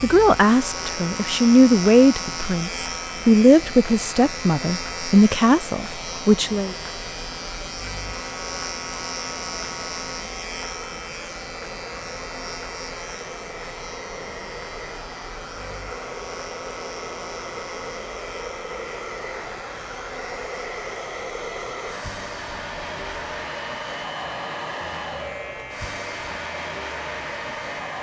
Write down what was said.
The girl asked her if she knew the way to the Prince, who lived with his stepmother in the castle, which lay